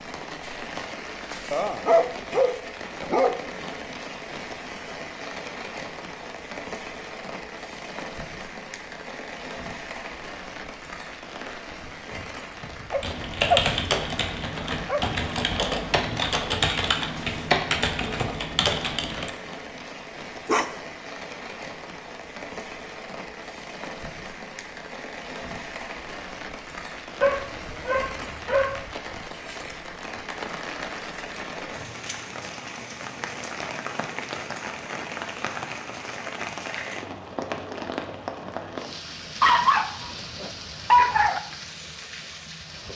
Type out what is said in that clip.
(no speech)